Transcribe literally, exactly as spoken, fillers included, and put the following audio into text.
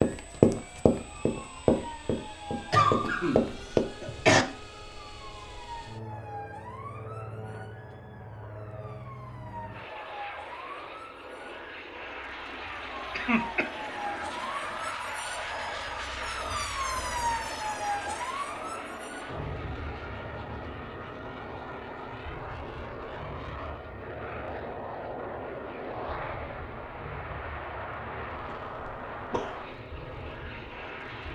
(no speech)